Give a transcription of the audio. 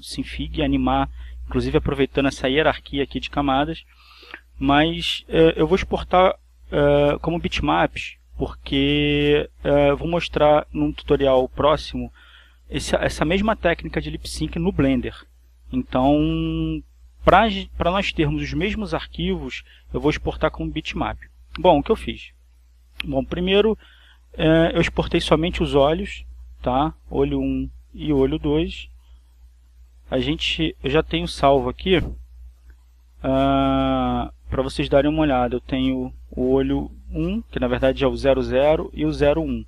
Synfig e animar, inclusive aproveitando essa hierarquia aqui de camadas. Mas eu vou exportar como bitmaps, porque eu vou mostrar num tutorial próximo essa mesma técnica de lip sync no Blender. Então, para nós termos os mesmos arquivos, eu vou exportar como bitmap. Bom, o que eu fiz? Bom, primeiro eu exportei somente os olhos, tá? Olho 1 e olho 2. Eu já tenho salvo aqui, para vocês darem uma olhada. Eu tenho o olho 1, que na verdade é o 00, e o 01.